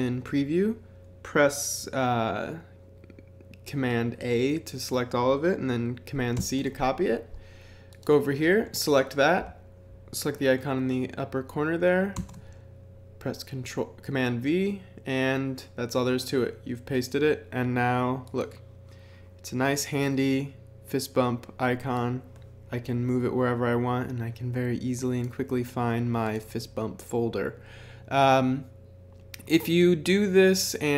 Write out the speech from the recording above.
In Preview, press Command A to select all of it, and then Command C to copy it. Go over here, select that, select the icon in the upper corner there, press Command V, and that's all there is to it. You've pasted it, and now look, it's a nice handy fist bump icon. I can move it wherever I want, and I can very easily and quickly find my fist bump folder. If you do this and